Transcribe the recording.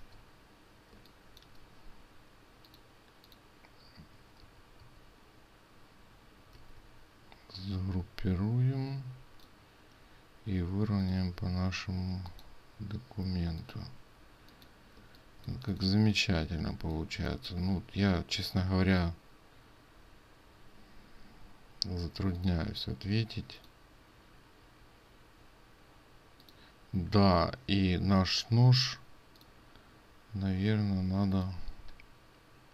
Загруппируем и выровняем по нашему документу. Как замечательно получается. Ну, я, честно говоря, затрудняюсь ответить. Да, и наш нож, наверное, надо